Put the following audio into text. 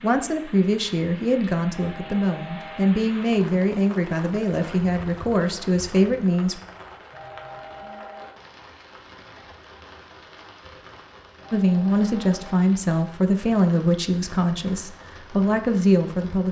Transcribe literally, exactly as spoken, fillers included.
Once in a previous year he had gone to look at the mowing, and being made very angry by the bailiff, he had recourse to his favourite means Levin wanted to justify himself for the failing of which he was conscious, of lack of zeal for the public